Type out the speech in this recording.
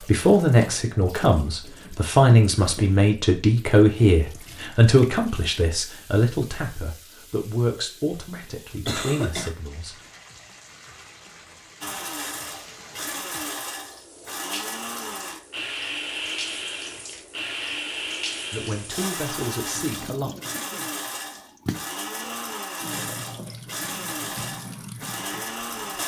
Before the next signal comes, the findings must be made to decohere, and to accomplish this, a little tapper that works automatically between the signals that when two vessels at sea collide,